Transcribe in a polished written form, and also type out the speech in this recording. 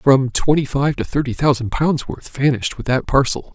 From 25 to 30,000 pounds worth vanished with that parcel.